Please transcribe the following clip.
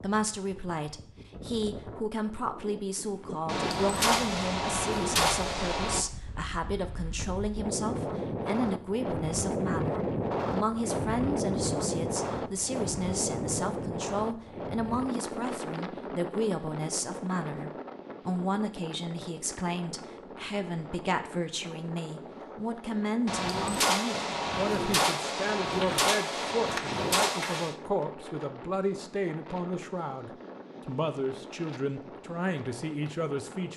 The master replied, "He who can properly be so called will have in him a seriousness of purpose, a habit of controlling himself, and an agreeableness of manner. Among his friends and associates, the seriousness and the self-control, and among his brethren, the agreeableness of manner." On one occasion he exclaimed, "Heaven begat virtue in me. What can men do unto me?" What if he should stand at your bed foot in the likeness of a corpse with a bloody stain upon the shroud? Mothers, children, trying to see each other's features.